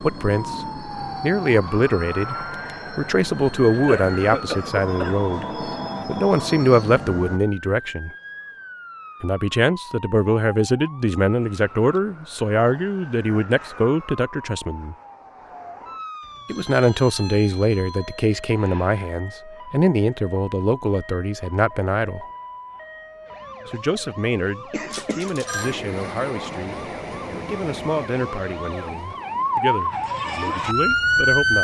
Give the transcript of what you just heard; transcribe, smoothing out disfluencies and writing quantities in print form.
Footprints, nearly obliterated, were traceable to a wood on the opposite side of the road, but no one seemed to have left the wood in any direction. Can that be chance that the burglar had visited these men in exact order, so I argued that he would next go to Dr. Tressman. It was not until some days later that the case came into my hands, and in the interval the local authorities had not been idle. Sir Joseph Maynard, the eminent physician of Harley Street, had given a small dinner party one evening. Together. Maybe too late, but I hope not.